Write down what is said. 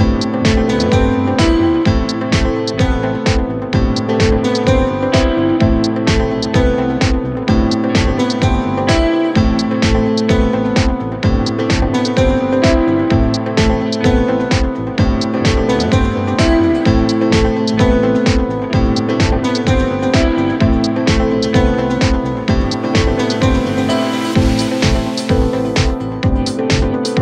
(no speech)